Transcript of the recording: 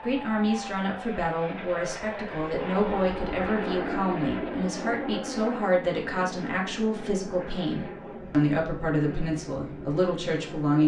Great armies drawn up for battle were a spectacle that no boy could ever view calmly, and his heart beat so hard that it caused him actual physical pain. On the upper part of the peninsula, a little church belonging